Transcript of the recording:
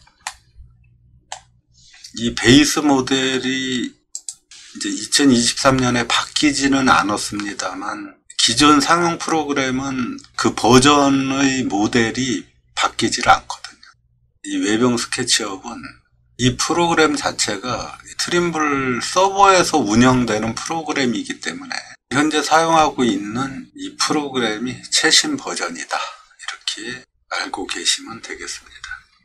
이 베이스 모델이 이제 2023년에 바뀌지는 않았습니다만 기존 상용 프로그램은 그 버전의 모델이 바뀌질 않거든요. 이 웨병 스케치업은 이 프로그램 자체가 트림블 서버에서 운영되는 프로그램이기 때문에 현재 사용하고 있는 이 프로그램이 최신 버전이다, 이렇게 알고 계시면 되겠습니다.